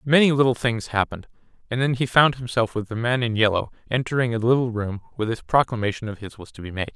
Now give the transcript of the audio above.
Many little things happened, and then he found himself with the man in yellow entering a little room where this proclamation of his was to be made.